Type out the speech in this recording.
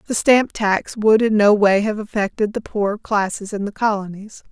The stamp tax would in no way have affected the poorer classes in the colonies.